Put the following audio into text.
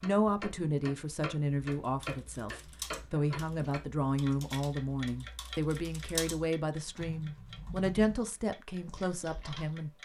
No opportunity for such an interview offered itself, though he hung about the drawing room all the morning. They were being carried away by the stream, when a gentle step came close up to him and